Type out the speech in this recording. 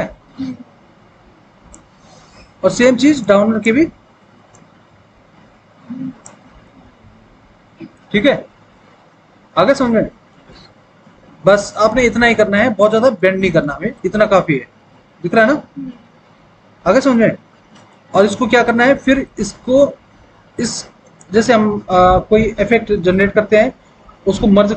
और सेम चीज डाउनलोड की भी, ठीक है। आगे समझ में? बस आपने इतना ही करना है, बहुत ज्यादा बेंड नहीं करना, हमें इतना काफी है। दिख रहा है ना? आगे समझ में? और इसको क्या करना है फिर, इसको इस जैसे हम कोई इफेक्ट जनरेट करते हैं उसको मर्ज